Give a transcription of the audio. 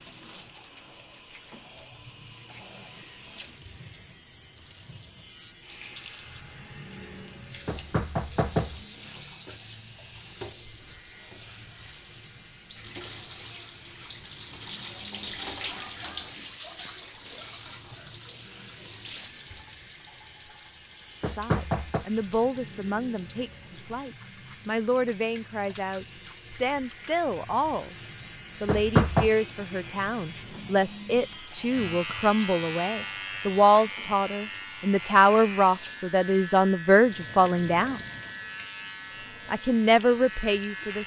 And the boldest among them takes to flight. My Lord Yvain cries out, "Stand still, all!" The lady fears for her town, lest it, too, will crumble away. The walls totter, and the tower rocks so that it is on the verge of falling down. "I can never repay you for this